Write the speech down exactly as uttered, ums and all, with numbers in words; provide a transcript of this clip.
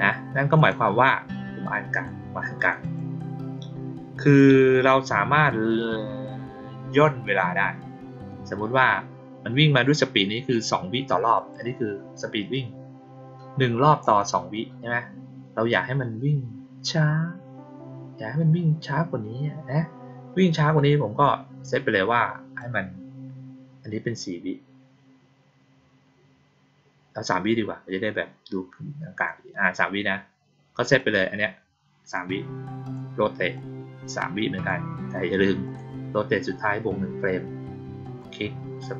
นะนั่นก็หมายความว่าผมอ่านกันมาอ่านกันคือเราสามารถย่นเวลาได้สมมุติว่ามันวิ่งมาด้วยสปีดนี้คือสองวิต่อรอบอันนี้คือสปีดวิ่งหนึ่งรอบต่อสองวิใช่ไหมเราอยากให้มันวิ่งช้าอยากให้มันวิ่งช้ากว่านี้นะวิ่งช้ากว่านี้ผมก็เซตไปเลยว่าให้มันอันนี้เป็นสี่วิเอาสามวิดีกว่าจะได้แบบดูกลางๆอ่าสามวินะก็เซตไปเลยอันเนี้ยสามวิโรเตทสามวิเหมือนกันแต่อย่าลืมโรเตทสุดท้ายบวกหนึ่งเฟรมคลิกส